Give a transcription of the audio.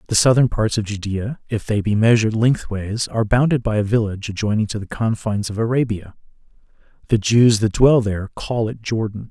The southern parts of Judea, if they be measured lengthways, are bounded by a village adjoining to the confines of Arabia. The Jews that dwell there call it Jordan.